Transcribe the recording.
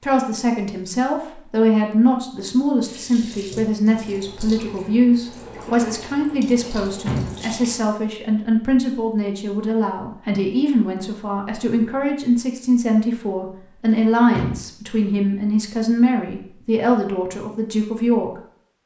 Charles II himself, though he had not the smallest sympathy with his nephew's political views, was as kindly disposed to him as his selfish and unprincipled nature would allow, and he even went so far as to encourage in 1674 an alliance between him and his cousin Mary, the elder daughter of the Duke of York.